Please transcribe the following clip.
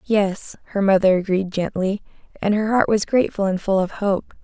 "Yes," her mother agreed gently, and her heart was grateful and full of hope.